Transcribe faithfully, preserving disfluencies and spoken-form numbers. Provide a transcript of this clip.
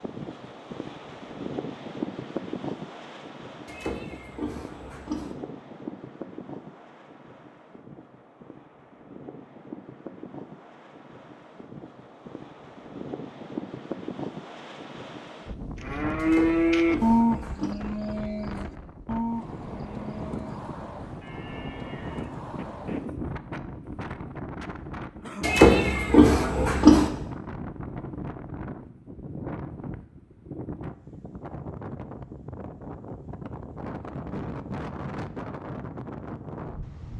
(no speech)